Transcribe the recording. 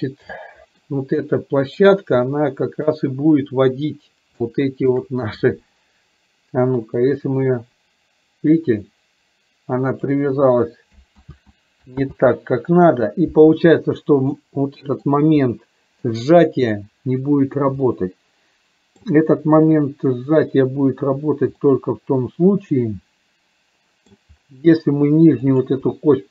вот эта площадка, она как раз и будет водить вот эти вот наши. А ну-ка, если мы ее, видите, она привязалась не так, как надо. И получается, что вот этот момент сжатия не будет работать. Этот момент сжатия будет работать только в том случае, если мы нижнюю вот эту кость